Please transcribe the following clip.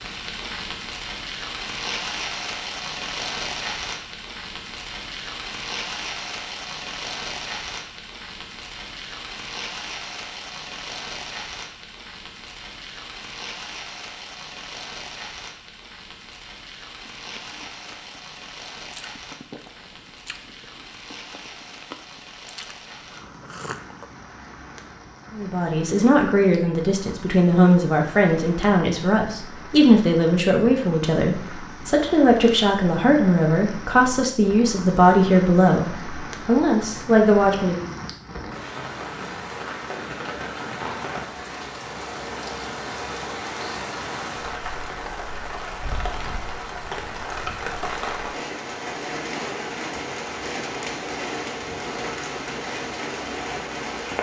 Bodies is not greater than the distance between the homes of our friends in town is for us, even if they live a short way from each other. Such an electric shock in the heart, however, costs us the use of the body here below, unless, like the watchman...